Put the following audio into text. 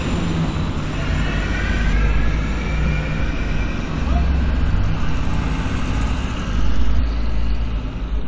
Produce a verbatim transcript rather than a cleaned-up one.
(no speech)